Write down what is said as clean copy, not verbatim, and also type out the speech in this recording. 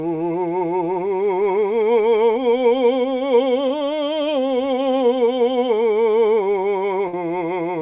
(no speech)